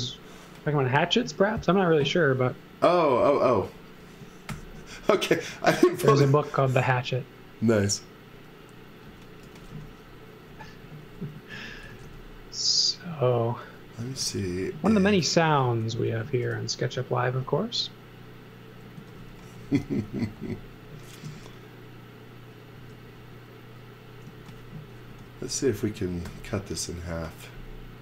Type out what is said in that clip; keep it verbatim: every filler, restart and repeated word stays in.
Pokemon hatchets, perhaps? I'm not really sure, but... Oh, oh, oh. Okay. I didn't There's a book called The Hatchet. Nice. So... Let me see. One of the many sounds we have here on SketchUp Live, of course. Let's see if we can cut this in half.